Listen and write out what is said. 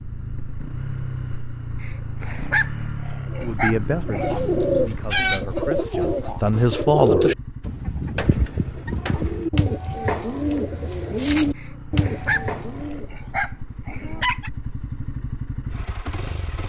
It would be a better job because Trevor Christian than his father.